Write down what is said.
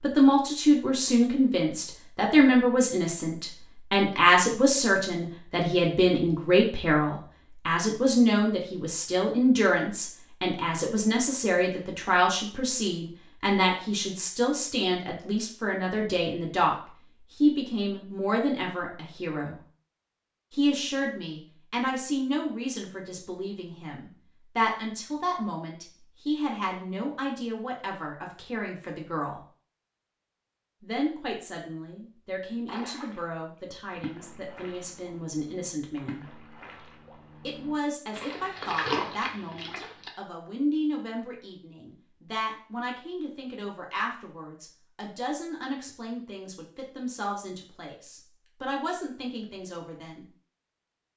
But the multitude were soon convinced that their member was innocent, and as it was certain that he had been in great peril, as it was known that he was still in durance, and as it was necessary that the trial should proceed, and that he should still stand at least for another day in the dock, he became more than ever a hero. He assured me, and I see no reason for disbelieving him, that until that moment he had had no idea whatever of caring for the girl. Then, quite suddenly, there came into the Borough the tidings that Phineas Finn was an innocent man. It was as if I thought at that moment of a windy November evening that, when I came to think it over afterwards, a dozen unexplained things would fit themselves into place. But I wasn't thinking things over then.